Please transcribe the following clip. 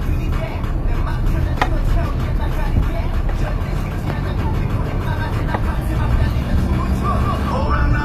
(no speech)